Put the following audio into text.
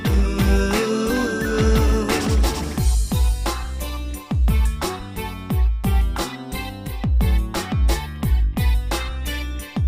(no speech)